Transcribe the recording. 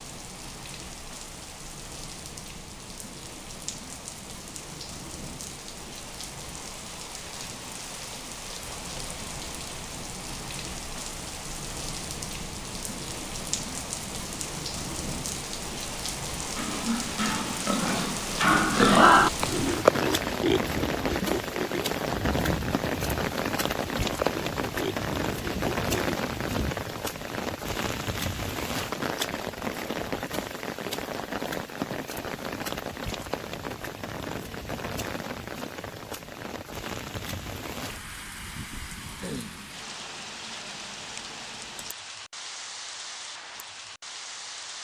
(no speech)